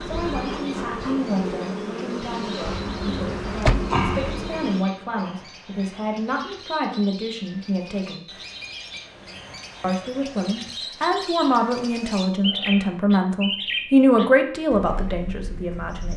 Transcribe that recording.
Spit pan in white flannels, with his head not with pride from the dishing he had taken. Largely with women, and more moderately intelligent and temperamental, he knew a great deal about the dangers of the imagination.